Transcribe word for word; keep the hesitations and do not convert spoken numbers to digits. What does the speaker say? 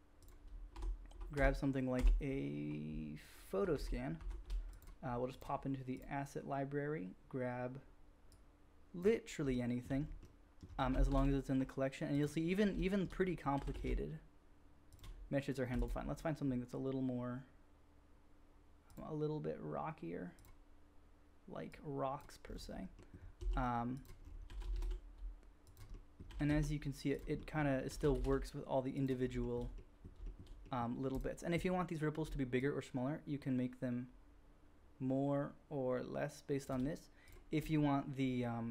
grab something like a photo scan. Uh, we'll just pop into the asset library, grab literally anything, um, as long as it's in the collection. And you'll see even even pretty complicated meshes are handled fine. Let's find something that's a little more, a little bit rockier, like rocks per se. Um, and as you can see, it, it kind of still works with all the individual um, little bits. And if you want these ripples to be bigger or smaller, you can make them more or less based on this. If you want the um,